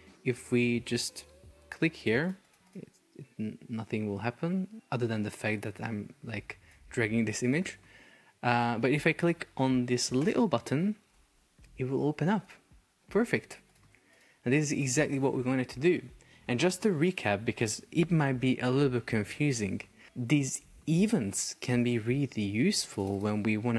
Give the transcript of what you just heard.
If we just click here, nothing will happen other than the fact that I'm like dragging this image. But if I click on this little button, it will open up. Perfect. And this is exactly what we wanted to do. And just to recap, because it might be a little bit confusing, these events can be really useful when we want